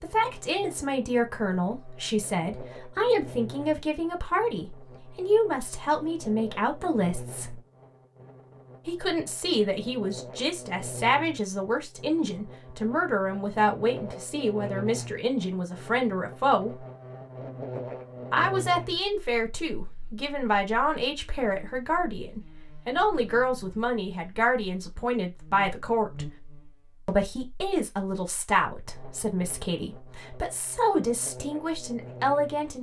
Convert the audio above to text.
"The fact is, my dear Colonel," she said, "I am thinking of giving a party, and you must help me to make out the lists." He couldn't see that he was just as savage as the worst Injun to murder him without waiting to see whether Mr. Injun was a friend or a foe. I was at the inn fair too, given by John H. Parrott, her guardian, and only girls with money had guardians appointed by the court. "But he is a little stout," said Miss Katy, "but so distinguished and elegant, and